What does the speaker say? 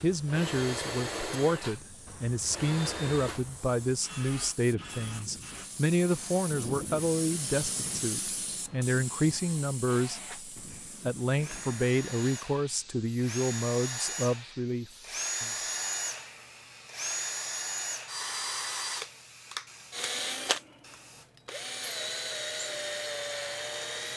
His measures were thwarted, and his schemes interrupted by this new state of things. Many of the foreigners were utterly destitute, and their increasing numbers at length forbade a recourse to the usual modes of relief.